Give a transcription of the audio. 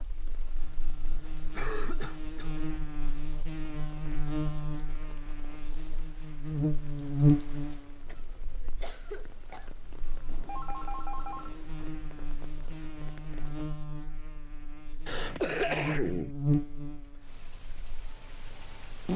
(no speech)